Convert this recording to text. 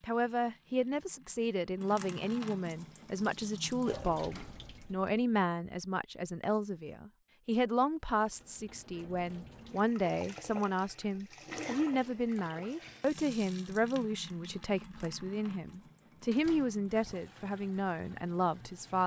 However, he had never succeeded in loving any woman as much as a tulip bulb, nor any man as much as an Elzevir. He had long passed 60 when, one day, someone asked him, "Have you never been married?" It showed to him the revolution which had taken place within him. To him he was indebted for having known and loved his father.